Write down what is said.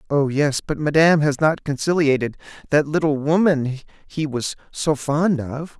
Oh, yes, but Madame has not conciliated that little woman he was so fond of.